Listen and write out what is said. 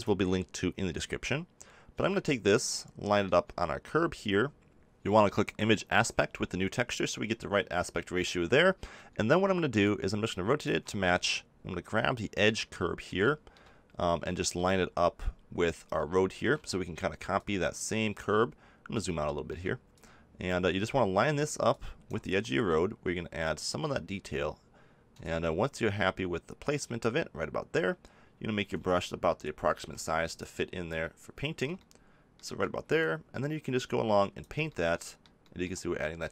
will be linked to in the description. But I'm going to take this, line it up on our curb here. You want to click image aspect with the new texture so we get the right aspect ratio there. And then what I'm going to do is I'm just going to rotate it to match. I'm going to grab the edge curb here and just line it up with our road here so we can kind of copy that same curb. I'm going to zoom out a little bit here. And you just want to line this up with the edge of your road. We're going to add some of that detail. And once you're happy with the placement of it right about there, you're going to make your brush about the approximate size to fit in there for painting. So right about there, and then you can just go along and paint that, and you can see we're adding that